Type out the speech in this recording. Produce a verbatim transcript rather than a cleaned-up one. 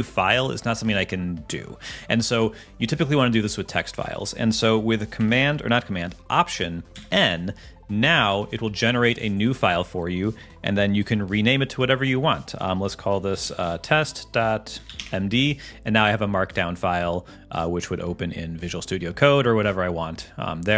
file is not something I can do. And so you typically want to do this with text files. And so with a command, or not command, option N, now it will generate a new file for you, and then you can rename it to whatever you want. Um, let's call this uh, test dot M D, and now I have a markdown file, uh, which would open in Visual Studio Code or whatever I want um, there.